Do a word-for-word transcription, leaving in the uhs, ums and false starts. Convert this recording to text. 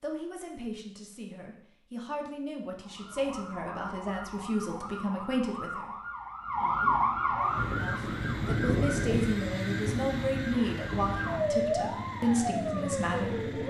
Though he was impatient to see her, he hardly knew what he should say to her about his aunt's refusal to become acquainted with her. But with Miss Daisy Miller there was no great need of walking on tiptoe, instinct in this matter.